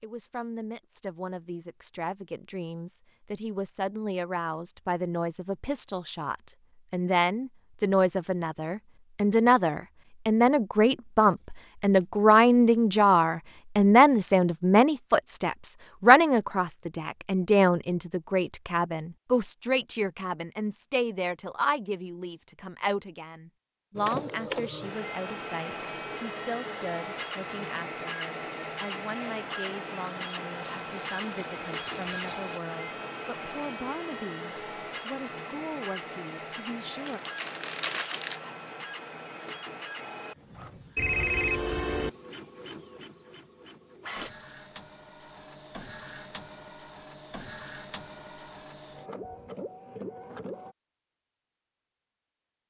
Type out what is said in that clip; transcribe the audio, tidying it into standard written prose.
It was from the midst of one of these extravagant dreams that he was suddenly aroused by the noise of a pistol shot, and then the noise of another, and another, and then a great bump and a grinding jar, and then the sound of many footsteps running across the deck and down into the great cabin. "Go straight to your cabin and stay there till I give you leave to come out again." Long after she was out of sight, he still stood looking after her, as one might gaze longingly after some visitant from another world. But poor Barnaby! What a fool was he, to be sure!